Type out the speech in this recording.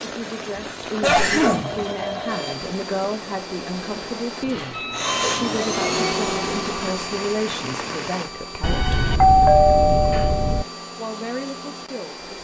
Easy dressed in a dainty clean air hand, and the girl had the uncomfortable feeling that she was about to pry into personal relations of a delicate character. While very little skill